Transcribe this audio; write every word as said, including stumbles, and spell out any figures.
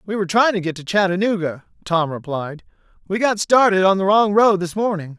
"We were trying to get to Chattanooga," Tom replied. "We got started on the wrong road this morning."